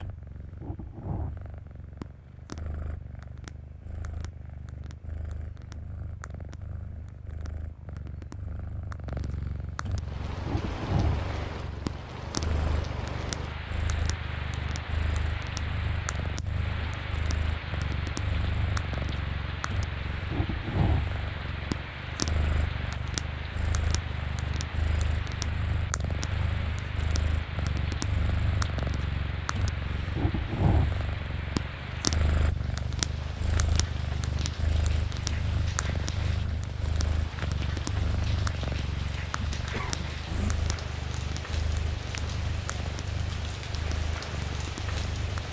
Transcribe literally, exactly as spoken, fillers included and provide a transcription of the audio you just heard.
(no speech)